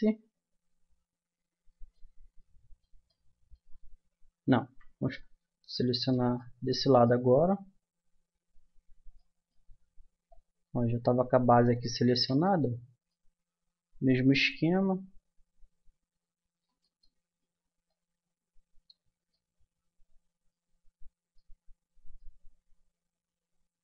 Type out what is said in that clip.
See? Não. Vamos selecionar desse lado agora. Ó, já estava com a base aqui selecionada. Mesmo esquema.